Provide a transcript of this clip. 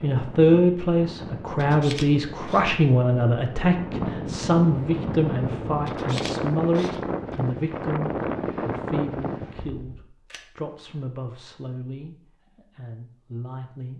In a third place, a crowd of bees crushing one another attack some victim and fight and smother it, and the victim, enfeebled, killed, drops from above slowly and lightly